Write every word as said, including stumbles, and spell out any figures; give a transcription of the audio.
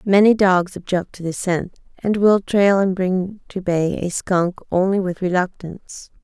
Many dogs object to this scent, and will trail and bring to bay a skunk only with reluctance.